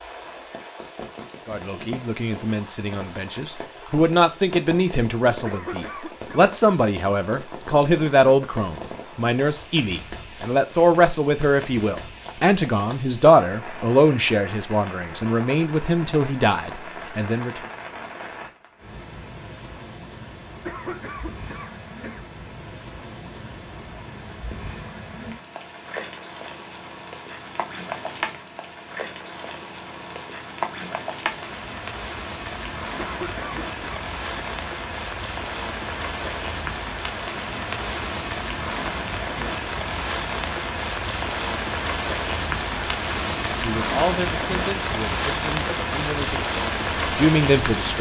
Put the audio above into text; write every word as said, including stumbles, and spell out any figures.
cried Loki, looking at the men sitting on the benches, who would not think it beneath him to wrestle with thee. Let somebody, however, call hither that old crone, my nurse Elli, and let Thor wrestle with her if he will. Antigone, his daughter, alone shared his wanderings, and remained with him till he died, and then returned. With all their descendants who were the victims of an unrelenting fate, dooming them to destruction.